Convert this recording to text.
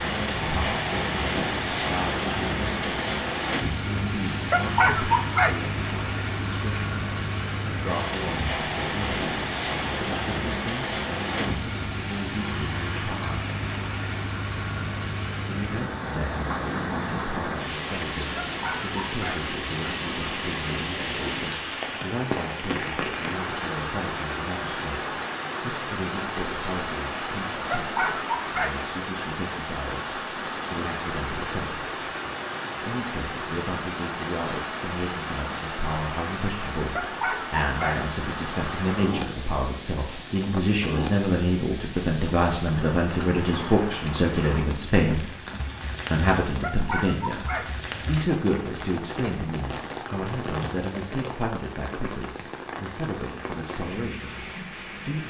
discussing the nature of the power itself. The Inquisition has never been able to prevent a vast number of anti-religious books from circulating in Spain. An inhabitant of Pennsylvania, be so good as to explain to me how it happens that in a state founded by Catholics is celebrated for its toleration. Do you